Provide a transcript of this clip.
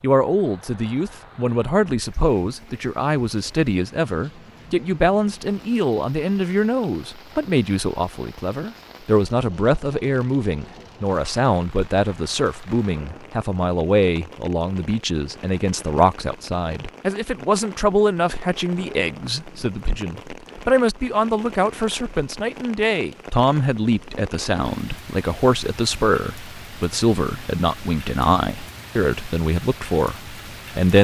"You are old," said the youth. "One would hardly suppose that your eye was as steady as ever, yet you balanced an eel on the end of your nose. What made you so awfully clever?" There was not a breath of air moving, nor a sound but that of the surf booming half a mile away along the beaches and against the rocks outside. "As if it wasn't trouble enough hatching the eggs," said the pigeon. "But I must be on the lookout for serpents night and day." Tom had leaped at the sound, like a horse at the spur, but Silver had not winked an eye. Spirit than we had looked for. And then